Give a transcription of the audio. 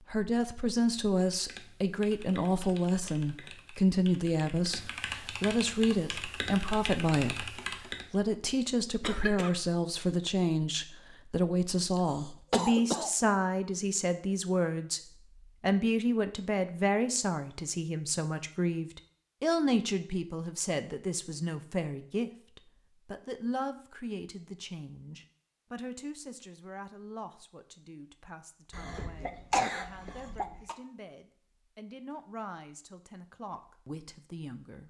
Her death presents to us a great and awful lesson, continued the abbess. Let us read it and profit by it. Let it teach us to prepare ourselves for the change that awaits us all. The beast sighed as he said these words, and Beauty went to bed very sorry to see him so much grieved. Ill-natured people have said that this was no fairy gift, but that love created the change. But her two sisters were at a loss what to do to pass the time away. They had their breakfast in bed, and did not rise till 10 o'clock. Wit of the younger.